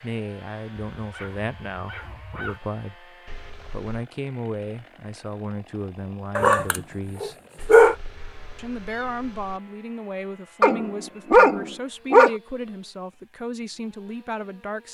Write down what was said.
"Nay, I don't know for that now," he replied. But when I came away, I saw 1 or 2 of them lying under the trees. And the bare-armed Bob, leading the way with a flaming wisp of paper, so speedily acquitted himself that Cozy seemed to leap out of a dark